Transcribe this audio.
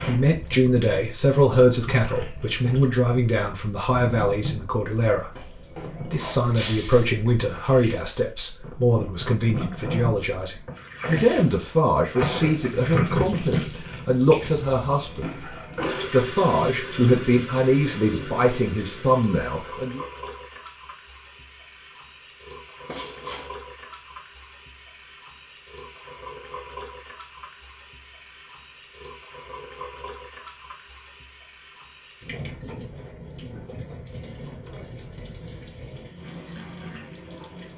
We met during the day several herds of cattle which men were driving down from the higher valleys in the Cordillera. This sign of the approaching winter hurried our steps, more than was convenient for geologizing. Madame Defarge received it as a compliment and looked at her husband. Defarge, who had been uneasily biting his thumbnail and